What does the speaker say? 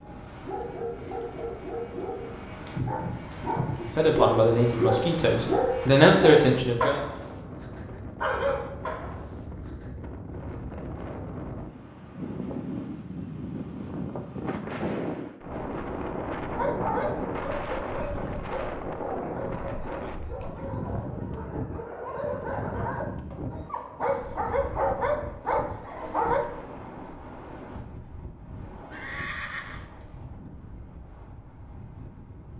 Fed upon by the native mosquitoes, and announced their intention of going.